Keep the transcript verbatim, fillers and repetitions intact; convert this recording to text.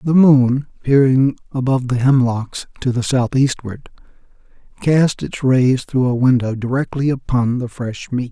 The moon, peering above the hemlocks to the southeastward, cast its rays through a window directly upon the fresh meat.